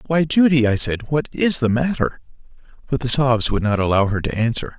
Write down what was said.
"Why, Judy," I said, "what is the matter?" But the sobs would not allow her to answer.